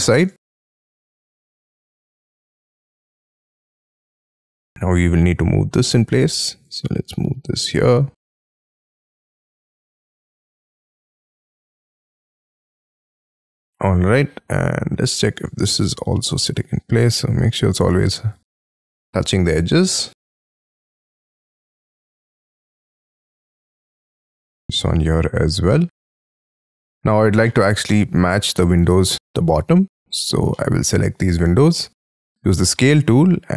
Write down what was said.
site. Now we will need to move this in place. So let's move this here. All right, and let's check if this is also sitting in place. So make sure it's always touching the edges. It's on here as well. Now I'd like to actually match the windows, the bottom. So I will select these windows, use the scale tool